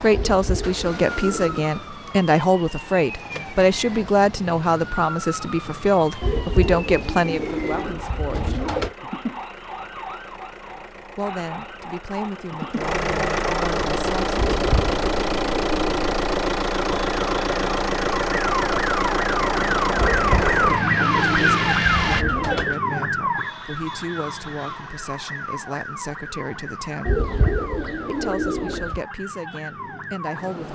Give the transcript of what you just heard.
Fate tells us we shall get Pisa again, and I hold with the freight, but I should be glad to know how the promise is to be fulfilled if we don't get plenty of good weapons forged. Well then, to be playing with you, for he too was to walk in procession as Latin secretary to the Ten. It tells us we shall get Pisa again, and I hold with